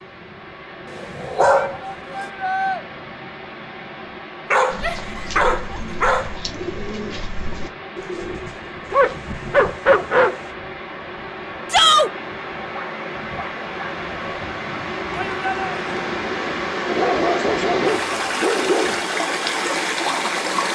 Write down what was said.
(no speech)